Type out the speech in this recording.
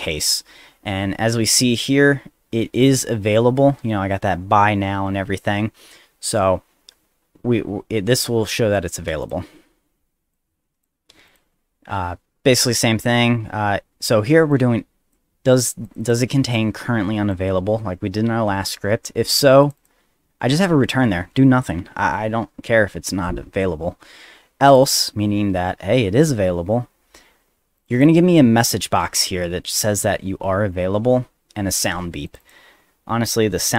case. And as we see here, it is available. You know, I got that buy now and everything. So this will show that it's available. Basically same thing. So here we're doing, does it contain currently unavailable like we did in our last script? If so, I just have a return there. Do nothing. I don't care if it's not available. Else, meaning that, hey, it is available, you're going to give me a message box here that says that you are available and a sound beep. Honestly, the sound